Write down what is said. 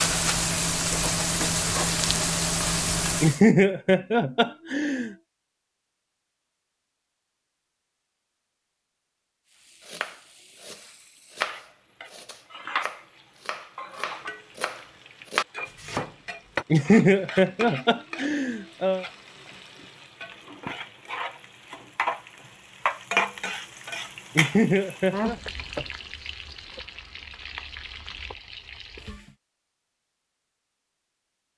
(no speech)